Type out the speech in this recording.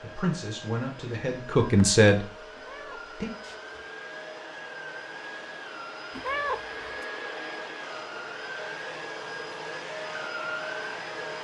The princess went up to the head cook and said,